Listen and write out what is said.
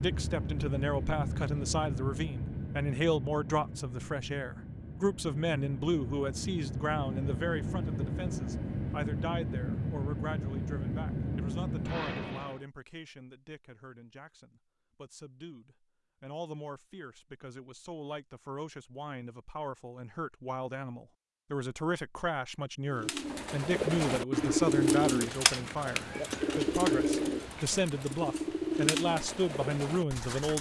Dick stepped into the narrow path cut in the side of the ravine and inhaled more draughts of the fresh air. Groups of men in blue who had seized ground in the very front of the defenses either died there or were gradually driven back. It was not the torrent of loud imprecation that Dick had heard in Jackson, but subdued, and all the more fierce because it was so like the ferocious whine of a powerful and hurt wild animal. There was a terrific crash much nearer, and Dick knew that it was the Southern batteries opening fire. With progress, descended the bluff, and at last stood behind the ruins of an old